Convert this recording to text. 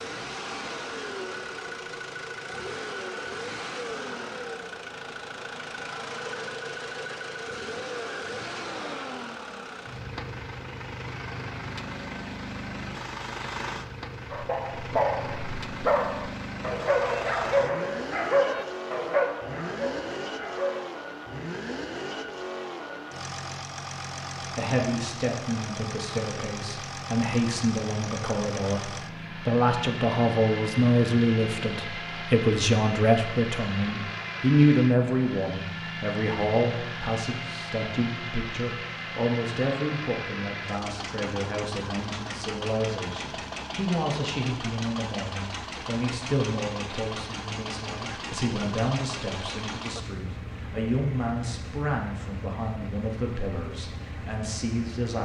The heavy stepped mounted the staircase and hastened along the corridor. The latch of the hovel was noisily lifted. It was Jondrette returning. He knew them every one, every hall, passage, statue, picture, almost every book in that vast treasure house of ancient civilization. He was as she had been in the morning, only still more repulsive in his life. As he went down the steps into the street, a young man sprang from behind one of the pillars and seized his